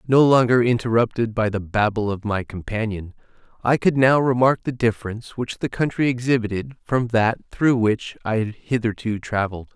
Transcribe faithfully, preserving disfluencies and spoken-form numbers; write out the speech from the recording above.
No longer interrupted by the babble of my companion, I could now remark the difference which the country exhibited from that through which I had hitherto traveled.